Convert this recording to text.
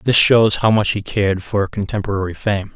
This shows how much he cared for contemporary fame.